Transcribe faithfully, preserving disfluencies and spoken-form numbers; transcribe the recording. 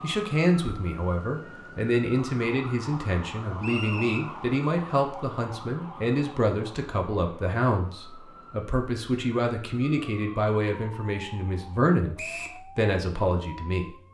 He shook hands with me, however, and then intimated his intention of leaving me that he might help the huntsman and his brothers to couple up the hounds, a purpose which he rather communicated by way of information to Miss Vernon than as apology to me.